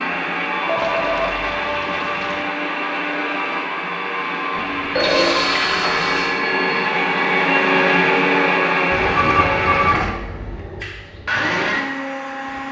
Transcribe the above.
(no speech)